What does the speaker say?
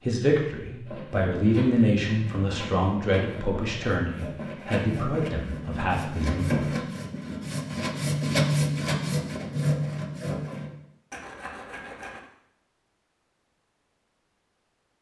His victory, by relieving the nation from the strong dread of Popish tyranny, had deprived him of half his influence.